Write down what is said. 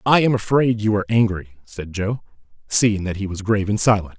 "I am afraid you are angry," said Joe, seeing that he was grave and silent.